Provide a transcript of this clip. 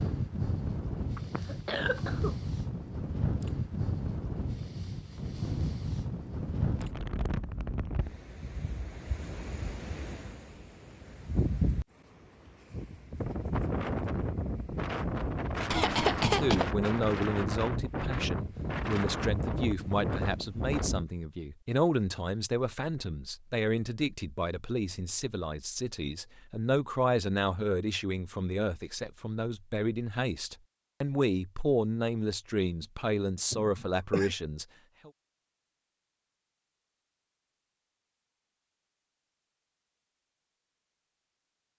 2. When a noble and exalted passion, when the strength of youth might perhaps have made something of you. In olden times there were phantoms. They are interdicted by the police in civilized cities, and no cries are now heard issuing from the earth except from those buried in haste. And we, poor nameless dreams, pale and sorrowful apparitions,